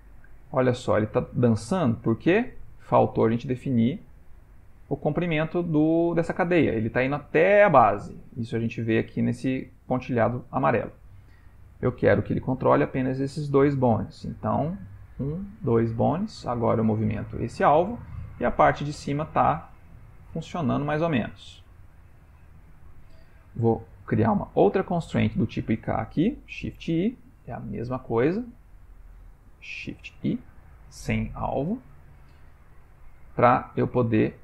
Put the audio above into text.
Olha só, ele está dançando porque faltou a gente definir o comprimento dessa cadeia. Ele está indo até a base. Isso a gente vê aqui nesse pontilhado amarelo. Eu quero que ele controle apenas esses 2 bones. Então, 1, 2 bones. Agora eu movimento esse alvo e a parte de cima está funcionando mais ou menos. Vou criar uma outra constraint do tipo IK aqui, Shift I, é a mesma coisa, Shift I, sem alvo, para eu poder